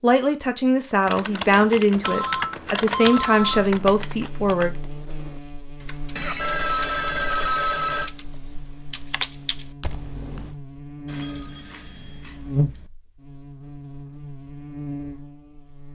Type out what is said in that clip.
Lightly touching the saddle, he bounded into it, at the same time shoving both feet forward.